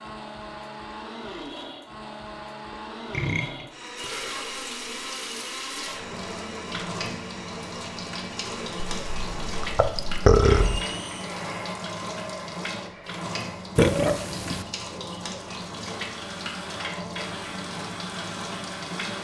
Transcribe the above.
(no speech)